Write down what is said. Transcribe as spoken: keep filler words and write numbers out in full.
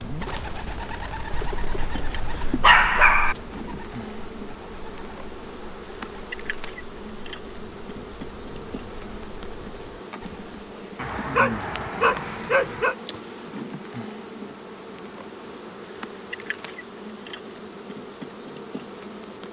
(no speech)